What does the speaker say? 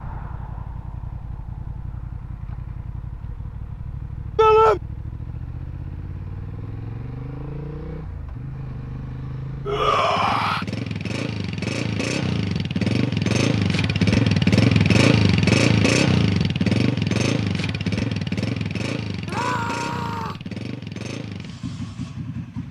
(no speech)